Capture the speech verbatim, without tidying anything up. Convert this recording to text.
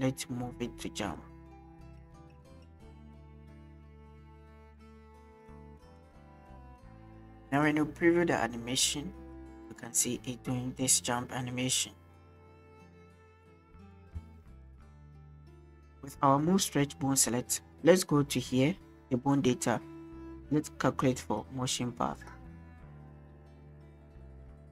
Let's move it to jump. Now when you preview the animation, you can see it doing this jump animation. With our move stretch bone select, let's go to here, the bone data. Let's calculate for motion path.